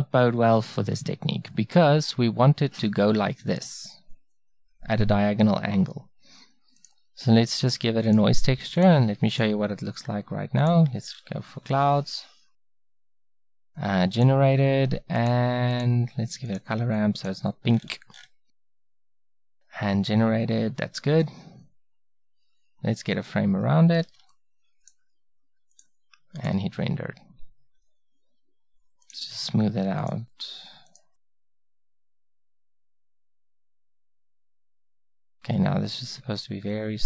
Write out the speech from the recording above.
bode well for this technique because we want it to go like this at a diagonal angle. So let's just give it a noise texture and let me show you what it looks like right now. Let's go for clouds, generated, and let's give it a color ramp so it's not pink. And generated, that's good. Let's get a frame around it and hit render. Let's just smooth it out. Okay, now this is supposed to be very